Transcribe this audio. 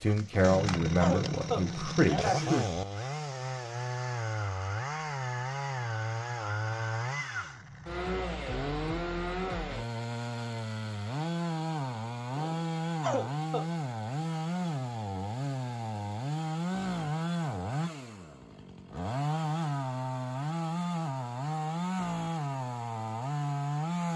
June Carroll, you remember what you pretty much.